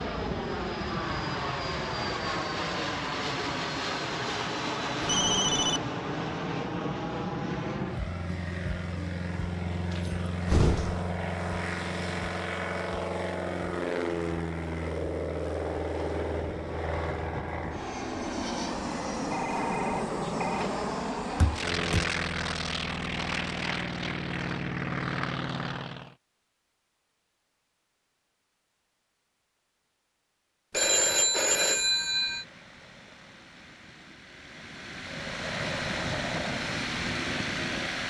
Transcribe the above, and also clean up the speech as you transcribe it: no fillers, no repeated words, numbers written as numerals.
(no speech)